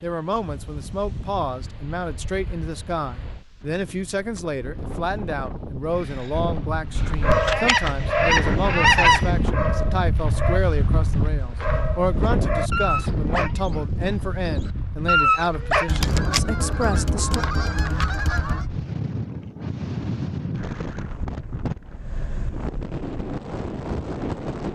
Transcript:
There were moments when the smoke paused and mounted straight into the sky. Then a few seconds later, it flattened out and rose in a long black stream. Sometimes there was a mumble of satisfaction as the tie fell squarely across the rails, or a grunt of disgust when one tumbled end for end and landed out of position. This expressed the story.